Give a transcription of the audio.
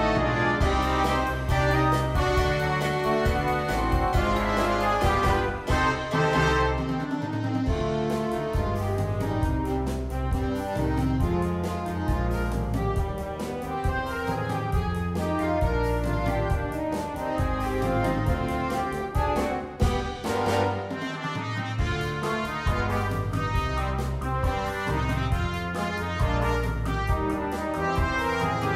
(no speech)